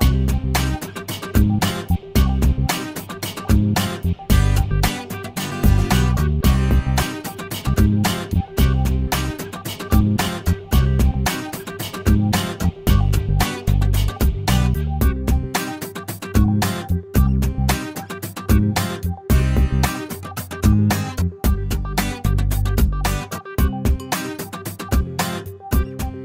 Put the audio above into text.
(no speech)